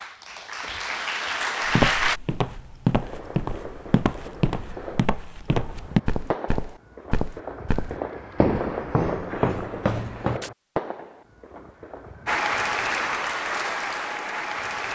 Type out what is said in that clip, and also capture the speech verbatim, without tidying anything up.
(no speech)